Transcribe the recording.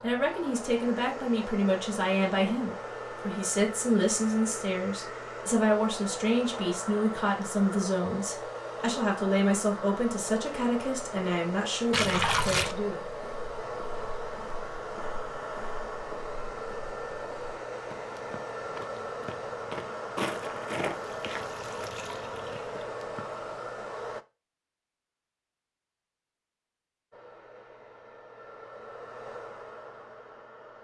and I reckon he's taken aback by me pretty much as I am by him, for he sits and listens and stares, as if I were some strange beast newly caught in some of the zones. I shall have to lay myself open to such a catechist, and I am not sure that I am prepared to do it.